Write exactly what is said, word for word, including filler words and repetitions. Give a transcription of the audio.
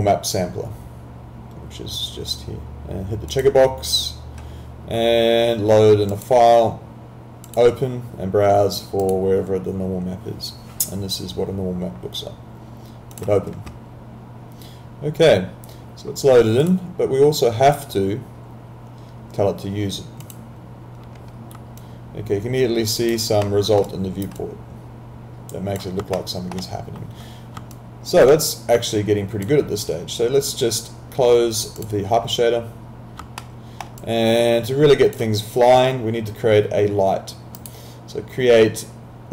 map sampler, which is just here. And hit the checker box and load in a file, open and browse for wherever the normal map is. And this is what a normal map looks like. Hit open. Okay, so it's loaded in, but we also have to tell it to use it. Okay, you can immediately see some result in the viewport that makes it look like something is happening. So that's actually getting pretty good at this stage. So let's just close the hypershader, and to really get things flying we need to create a light. So create